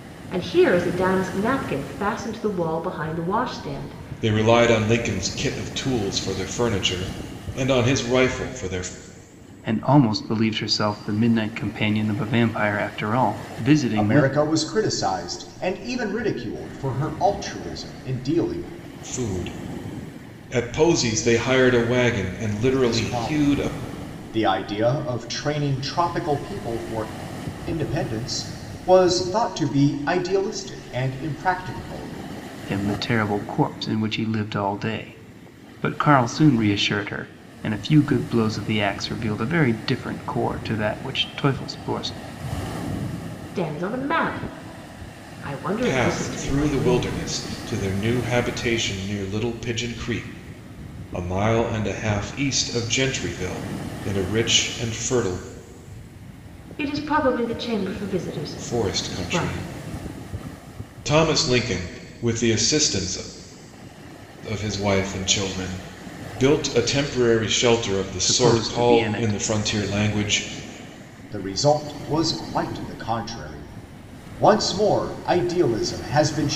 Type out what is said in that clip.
And here is a damask napkin fastened to the wall behind the washstand. They relied on Lincoln's kit of tools for their furniture, and on his rifle for their... And almost believed herself the midnight companion of a vampire after all, visiting... America was criticized and even ridiculed for her altruism in dealing food. At Posey's, they hired a wagon and literally hewed up... The idea of training tropical people for independence was thought to be idealistic and impracticable. Him the terrible corpse in which he lived all day. But Carl soon reassured her, and a few good blows of the axe revealed a very different core to that which Teufelsbürst stands on the map. I wonder if this is through the wilderness to their new habitation near Little Pigeon Creek, 1.5 miles east of Gentryville, in a rich and fertile... It is probably the chamber for visitors. Forest country. Right. Thomas Lincoln, with the assistance of his wife and children, built a temporary shelter of the sort called in the frontier language. The result was quite the contrary. Once more, idealism has been